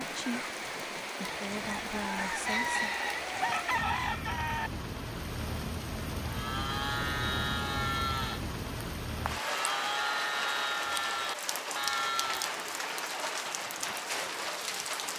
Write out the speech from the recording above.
cheek and hear that bird so soft.